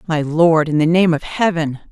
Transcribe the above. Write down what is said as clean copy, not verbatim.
My lord, in the name of heaven!